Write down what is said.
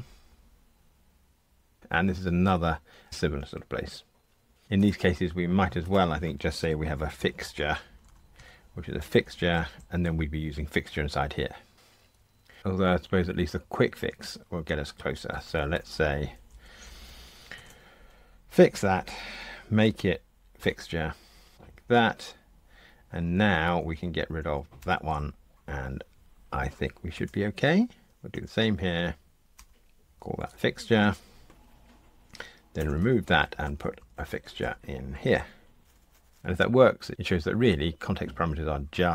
And this is another similar sort of place. In these cases, we might as well, I think, just say we have a fixture, which is a fixture, and then we'd be using fixture inside here. Although I suppose at least a quick fix will get us closer. So let's say fix that, make it fixture like that, and now we can get rid of that one, and I think we should be okay. We'll do the same here, call that fixture, then remove that and put a fixture in here. And if that works, it shows that really context parameters are just